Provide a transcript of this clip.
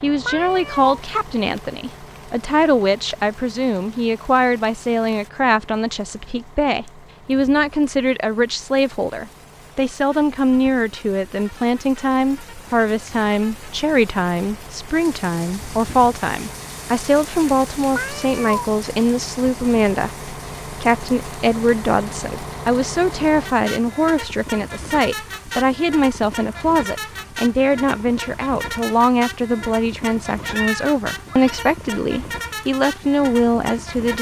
He was generally called Captain Anthony, a title which, I presume, he acquired by sailing a craft on the Chesapeake Bay. He was not considered a rich slaveholder. They seldom come nearer to it than planting time, harvest time, cherry time, springtime, or fall time. I sailed from Baltimore for St. Michael's in the sloop Amanda, Captain Edward Dodson. I was so terrified and horror-stricken at the sight that I hid myself in a closet, and dared not venture out till long after the bloody transaction was over. Unexpectedly, he left no will as to the